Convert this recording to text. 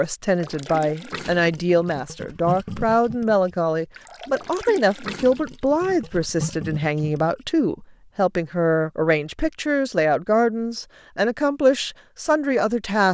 tenanted by an ideal master, dark, proud, and melancholy, but oddly enough, Gilbert Blythe persisted in hanging about too, helping her arrange pictures, lay out gardens, and accomplish sundry other tasks